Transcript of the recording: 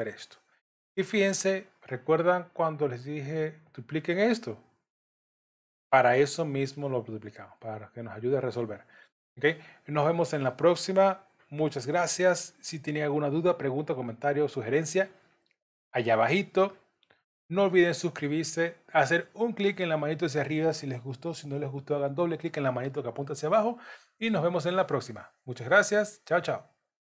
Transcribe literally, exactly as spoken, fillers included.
esto. Y fíjense, ¿recuerdan cuando les dije dupliquen esto? Para eso mismo lo duplicamos, para que nos ayude a resolver. ¿Okay? Nos vemos en la próxima. Muchas gracias. Si tienen alguna duda, pregunta, comentario o sugerencia, allá abajito. No olviden suscribirse, hacer un clic en la manito hacia arriba si les gustó. Si no les gustó, hagan doble clic en la manito que apunta hacia abajo. Y nos vemos en la próxima. Muchas gracias. Chao, chao.